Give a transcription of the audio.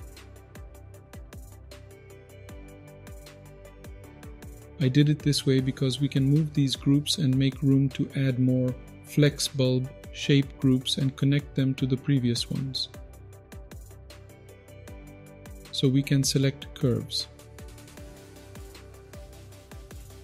I did it this way because we can move these groups and make room to add more flex bulb shape groups and connect them to the previous ones. So we can select curves.